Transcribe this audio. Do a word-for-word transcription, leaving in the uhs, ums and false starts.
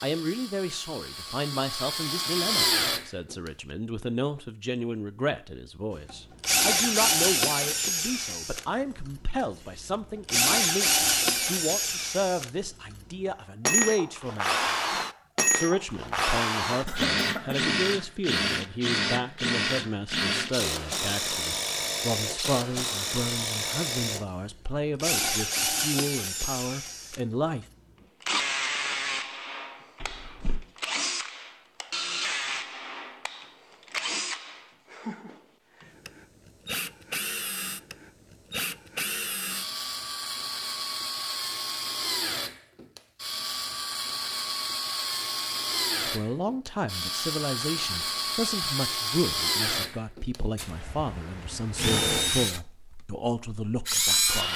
I am really very sorry to find myself in this dilemma, said Sir Richmond, with a note of genuine regret in his voice. I do not know why it should be so, but I am compelled by something in my nature to want to serve this idea of a new age for man. Sir Richmond, upon the hearthrug, had a curious feeling that he was back in the headmaster's study at Caxton, while his fathers and brothers and husbands of ours play about with fuel and power and life. For a long time that civilization wasn't much good unless it got people like my father under some sort of control to alter the look of that problem.